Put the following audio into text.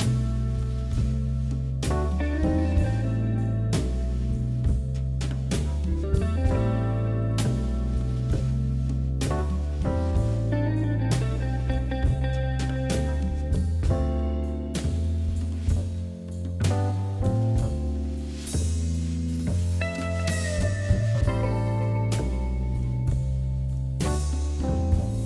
(no speech)